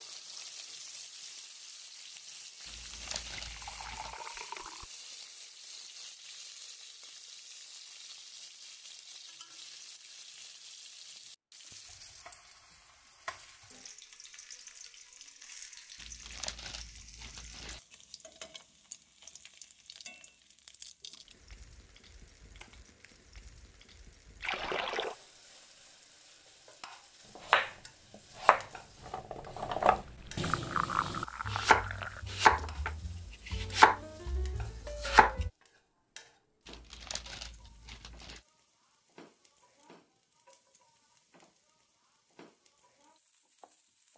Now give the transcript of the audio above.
(no speech)